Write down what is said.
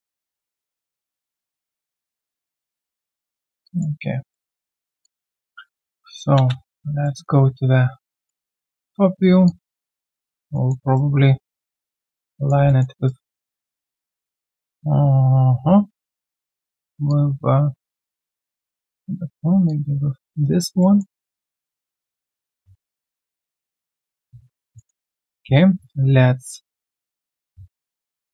Okay, so let's go to the top view. We'll probably align it with maybe with this one. Okay, let's